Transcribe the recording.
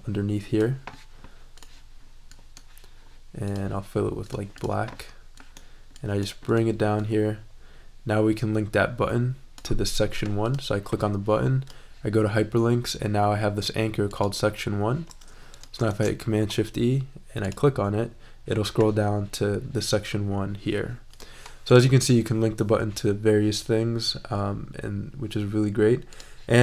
underneath here, and I'll fill it with like black, and I just bring it down here. Now we can link that button to this section 1. So I click on the button, I go to hyperlinks, and now I have this anchor called section 1. So now if I hit Command Shift E and I click on it, it'll scroll down to the section 1 here. So as you can see, you can link the button to various things, and which is really great.